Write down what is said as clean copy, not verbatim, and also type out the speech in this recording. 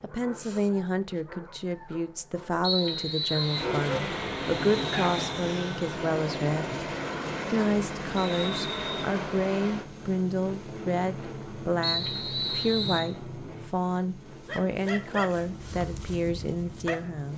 A Pennsylvania hunter contributes the following to the general fund: a good cross for mink as well as red. Recognized colors are gray, brindle, red, black, pure white, fawn, or any color that appears in deerhound.